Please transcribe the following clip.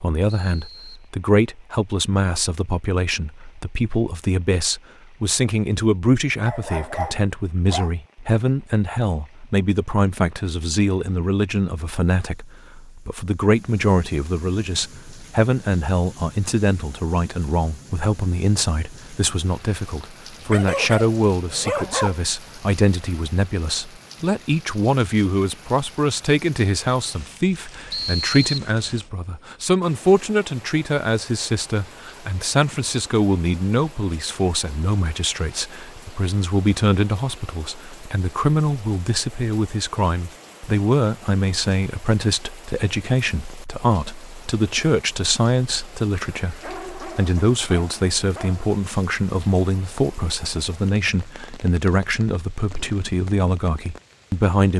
On the other hand, the great, helpless mass of the population, the people of the abyss, was sinking into a brutish apathy of content with misery. Heaven and hell may be the prime factors of zeal in the religion of a fanatic, but for the great majority of the religious, heaven and hell are incidental to right and wrong. With help on the inside, this was not difficult, for in that shadow world of secret service, identity was nebulous. Let each one of you who is prosperous take into his house some thief, and treat him as his brother, some unfortunate and treat her as his sister, and San Francisco will need no police force and no magistrates. The prisons will be turned into hospitals, and the criminal will disappear with his crime. They were, I may say, apprenticed to education, to art, to the church, to science, to literature. And in those fields they served the important function of molding the thought processes of the nation in the direction of the perpetuity of the oligarchy. Behind